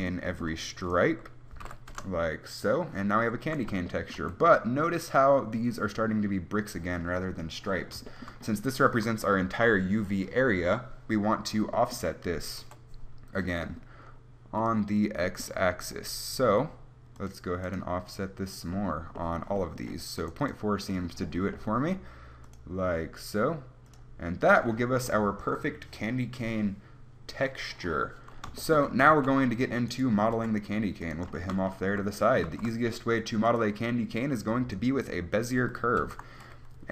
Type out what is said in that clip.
in every stripe, like so, and now we have a candy cane texture. But notice how these are starting to be bricks again rather than stripes. Since this represents our entire UV area, we want to offset this again on the x-axis. So let's go ahead and offset this some more on all of these. So 0.4 seems to do it for me, like so, and that will give us our perfect candy cane texture. So now we're going to get into modeling the candy cane. We'll put him off there to the side. The easiest way to model a candy cane is going to be with a Bezier curve.